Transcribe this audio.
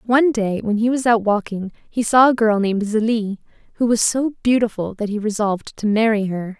One day, when he was out walking, he saw a girl named Zélie, who was so beautiful that he resolved to marry her.